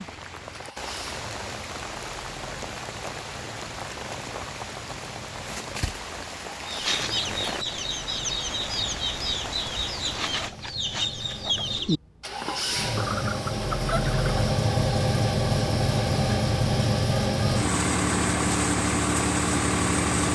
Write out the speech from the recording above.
(no speech)